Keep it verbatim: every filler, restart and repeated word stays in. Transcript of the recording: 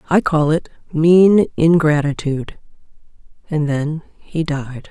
I call it mean ingratitude. And then he died.